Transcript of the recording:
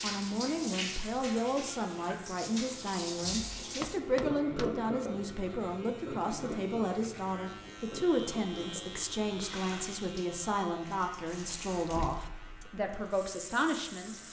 On a morning when pale yellow sunlight brightened his dining room, Mr. Briggerland put down his newspaper and looked across the table at his daughter. The two attendants exchanged glances with the asylum doctor and strolled off. That provokes astonishment